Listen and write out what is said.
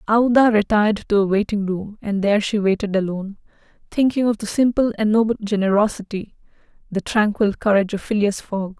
Auda retired to a waiting room, and there she waited alone, thinking of the simple and noble generosity, the tranquil courage of Phileas Fogg.